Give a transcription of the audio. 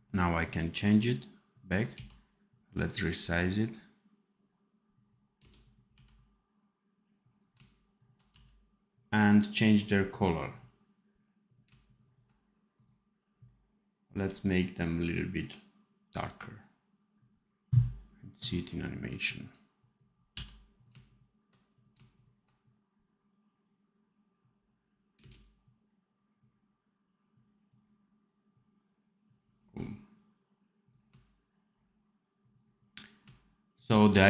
Now I can change it back. Let's resize it. And change their color. Let's make them a little bit darker and see it in animation. Cool. So the